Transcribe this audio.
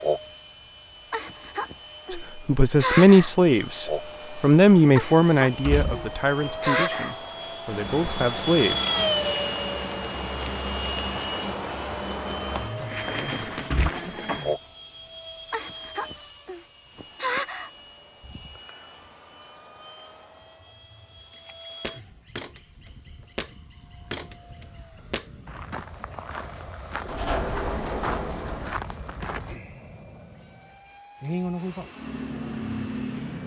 who possessed many slaves. From them you may form an idea of the tyrant's condition, for they both have slaves.